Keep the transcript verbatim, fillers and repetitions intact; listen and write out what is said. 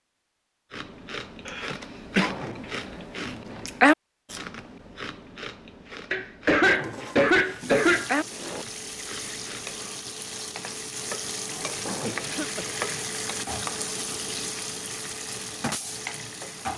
(no speech)